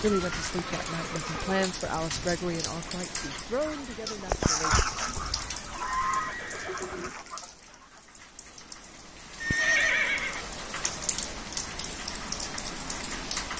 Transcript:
Billy went to sleep that night making plans for Alice, Gregory, and Arkwright to be thrown together naturally.